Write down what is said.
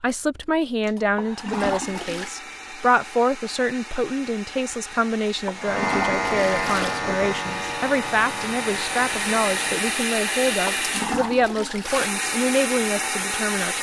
I slipped my hand down into the medicine case, brought forth a certain potent and tasteless combination of drugs which I carry upon explorations. Every fact and every scrap of knowledge that we can lay hold of is of the utmost importance in enabling us to determine our